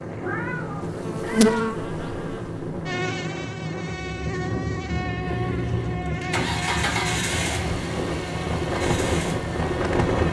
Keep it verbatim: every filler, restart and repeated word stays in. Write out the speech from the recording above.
(no speech)